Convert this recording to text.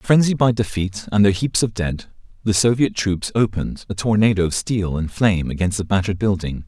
Frenzied by defeat and their heaps of dead, the Soviet troops opened a tornado of steel and flame against the battered building,